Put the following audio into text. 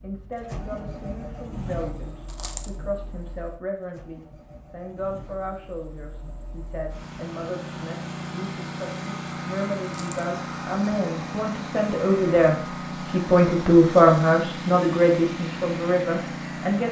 Instead, God salutes from Belgium. He crossed himself reverently. "Thank God for our soldiers," he said, and Mother De Smet, rooted softly, murmured a devout "Amen. Want to stand over there," she pointed to a farmhouse, not a great distance from the river, "and get